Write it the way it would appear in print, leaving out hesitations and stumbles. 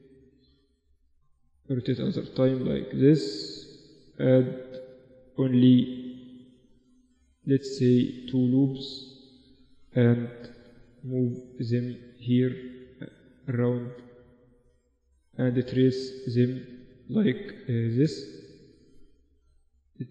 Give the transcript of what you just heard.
rotate other time like this, add only, let's say, 2 loops and move them here around and trace them like this.